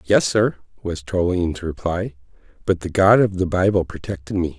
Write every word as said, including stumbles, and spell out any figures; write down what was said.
"Yes, sir," was Trollian's reply, "but the God of the Bible protected me."